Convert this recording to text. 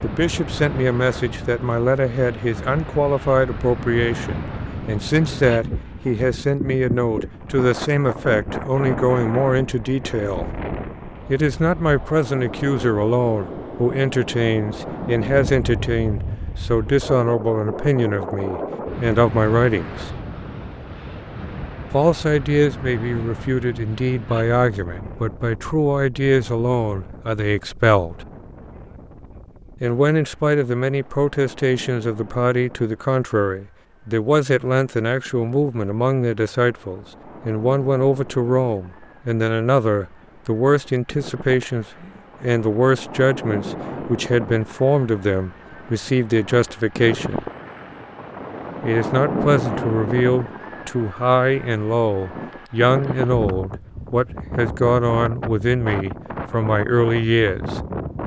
The bishop sent me a message that my letter had his unqualified appropriation, and since that, he has sent me a note to the same effect, only going more into detail. It is not my present accuser alone who entertains and has entertained so dishonorable an opinion of me and of my writings. False ideas may be refuted indeed by argument, but by true ideas alone are they expelled. And when, in spite of the many protestations of the party to the contrary, there was at length an actual movement among their disciples, and one went over to Rome, and then another, the worst anticipations and the worst judgments which had been formed of them received their justification. It is not pleasant to reveal to high and low, young and old, what has gone on within me from my early years.